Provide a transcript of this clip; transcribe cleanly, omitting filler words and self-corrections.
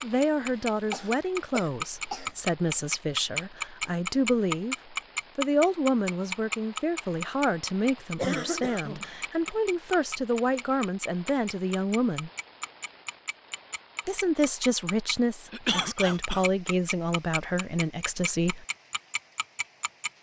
"They are her daughter's wedding clothes," said Mrs. Fisher, "I do believe," for the old woman was working fearfully hard to make them understand, and pointing first to the white garments and then to the young woman. "Isn't this just richness?" exclaimed Polly, gazing all about her in an ecstasy.